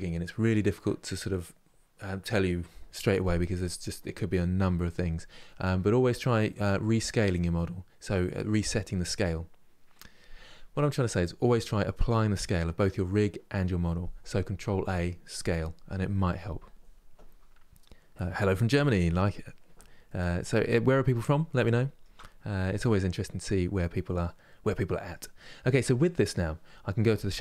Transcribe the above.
and it's really difficult to sort of tell you straight away, because it could be a number of things, but always try rescaling your model, so resetting the scale. What I'm trying to say is always try applying the scale of both your rig and your model, so Control A, scale, and it might help. Hello from Germany, like it. So where are people from? Let me know. It's always interesting to see where people are at. Okay, so with this now, I can go to the